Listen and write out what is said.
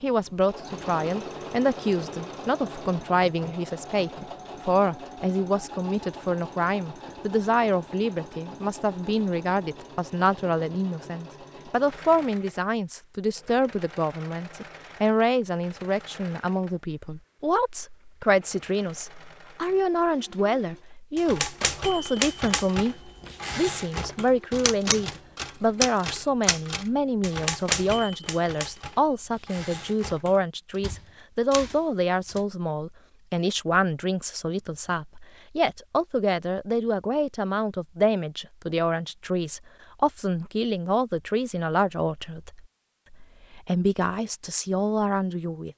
He was brought to trial and accused not of contriving his escape, for, as he was committed for no crime, the desire of liberty must have been regarded as natural and innocent, but of forming designs to disturb the government and raise an insurrection among the people. "What!" cried Citrinus, "are you an Orange dweller, you, who are so different from me? This seems very cruel indeed, but there are so many millions of the Orange dwellers all sucking the juice of orange trees, that although they are so small, and each one drinks so little sap, yet altogether they do a great amount of damage to the orange trees, often killing all the trees in a large orchard." "And big eyes to see all around you with,"